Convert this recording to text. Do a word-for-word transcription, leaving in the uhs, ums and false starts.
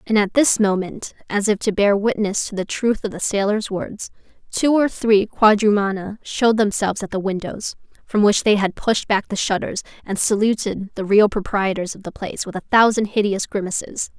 And at this moment, as if to bear witness to the truth of the sailor's words, two or three quadrumana showed themselves at the windows, from which they had pushed back the shutters and saluted the real proprietors of the place with a thousand hideous grimaces.